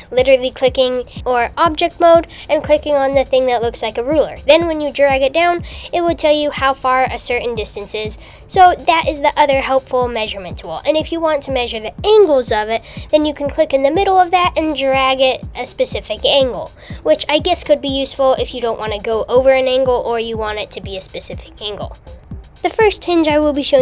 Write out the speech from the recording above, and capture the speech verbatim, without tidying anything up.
literally clicking or object mode and clicking on the thing that looks like a ruler. Then when you drag it down, it will tell you how far a certain distance is. So that is the other helpful measurement tool. And if you want to measure the angles of it, then you can click in the middle of that and drag it a specific angle, which I guess could be useful if you don't want to go over an angle or you want it to be a specific angle. The first hinge I will be showing